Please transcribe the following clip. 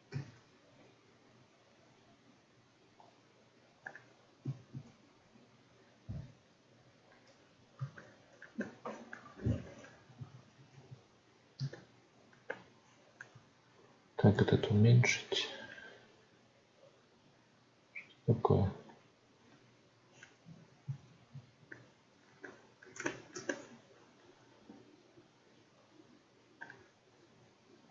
Как этот уменьшить? Что такое?